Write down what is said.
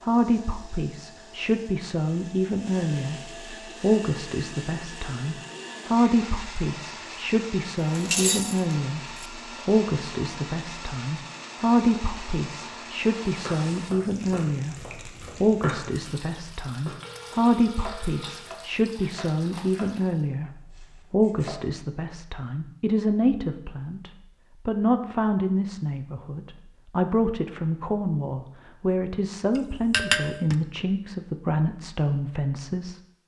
Hardy poppies should be sown even earlier. August is the best time. Hardy poppies should be sown even earlier. August is the best time. Hardy poppies should be sown even earlier. August is the best time. Hardy poppies should be sown even earlier. August is the best time. It is a native plant, but not found in this neighbourhood. I brought it from Cornwall, where it is so plentiful in the chinks of the granite stone fences.